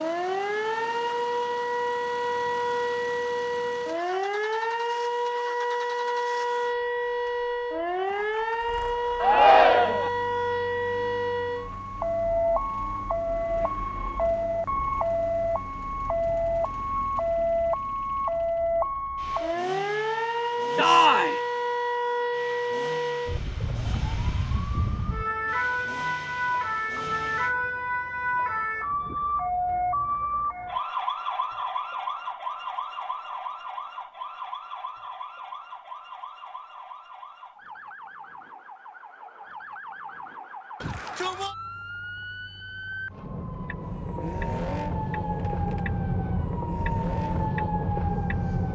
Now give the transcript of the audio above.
Die! Come on!